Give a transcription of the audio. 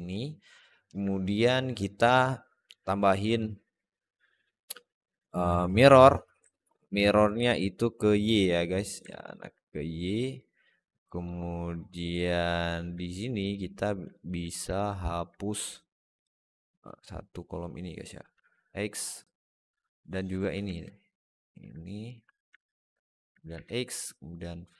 ini. Kemudian kita tambahin mirrornya itu ke Y ya guys ya, ke Y. Kemudian di sini kita bisa hapus satu kolom ini guys ya, X dan juga ini dan X, kemudian